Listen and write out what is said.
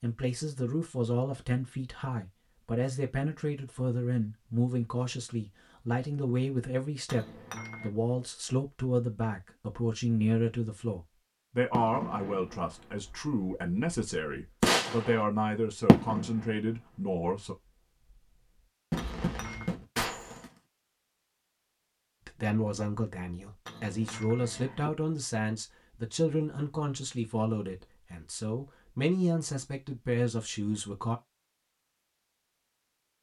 In places, the roof was all of 10 feet high, but as they penetrated further in, moving cautiously, lighting the way with every step, the walls sloped toward the back, approaching nearer to the floor. They are, I well trust, as true and necessary, but they are neither so concentrated nor so... Then was Uncle Daniel. As each roller slipped out on the sands, the children unconsciously followed it, and so many unsuspected pairs of shoes were caught